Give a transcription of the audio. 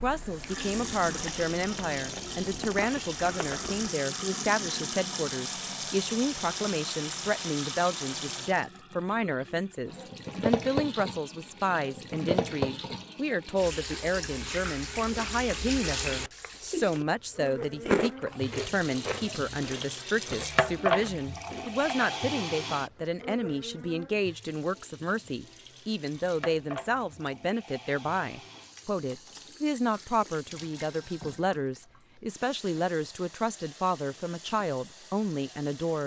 Brussels became a part of the German Empire, and a tyrannical governor came there to establish his headquarters, issuing proclamations threatening the Belgians with death for minor offenses, and filling Brussels with spies and intrigue. We are told that the arrogant German formed a high opinion of her, so much so that he secretly determined to keep her under the strictest supervision. It was not fitting, they thought, that an enemy should be engaged in works of mercy, even though they themselves might benefit thereby. Quoted, "It is not proper to read other people's letters, especially letters to a trusted father from a child only and adored."